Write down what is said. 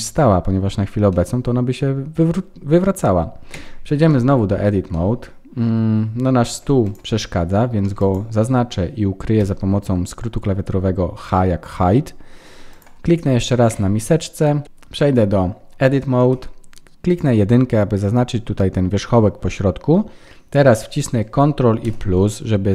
stała, ponieważ na chwilę obecną to ona by się wywracała. Przejdziemy znowu do Edit Mode. No nasz stół przeszkadza, więc go zaznaczę i ukryję za pomocą skrótu klawiaturowego H jak Hide. Kliknę jeszcze raz na miseczce, przejdę do Edit Mode, kliknę 1, aby zaznaczyć tutaj ten wierzchołek po środku. Teraz wcisnę Ctrl i plus, żeby